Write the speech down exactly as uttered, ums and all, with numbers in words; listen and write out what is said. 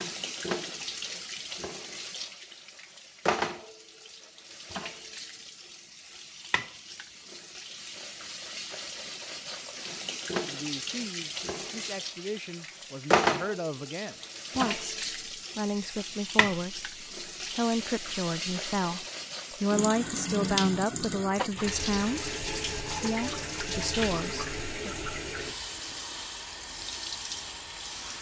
You see, this excavation was never heard of again. Once, running swiftly forward, Helen tripped George and fell. Your life is still bound up with the life of this town? Yes, the stores.